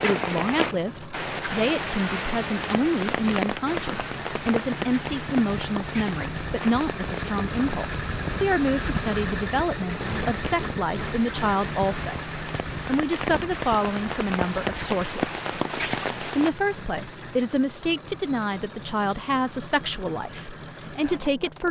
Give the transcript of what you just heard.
It is long outlived. Today it can be present only in the unconscious and as an empty, emotionless memory, but not as a strong impulse. We are moved to study the development of sex life in the child also, and we discover the following from a number of sources. In the first place, it is a mistake to deny that the child has a sexual life, and to take it for